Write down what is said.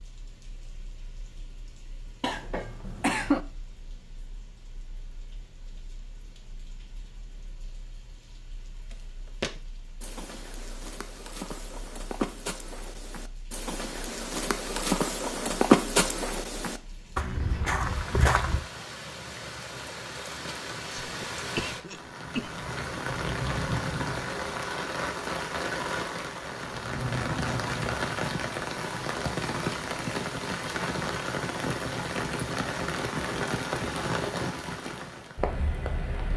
(no speech)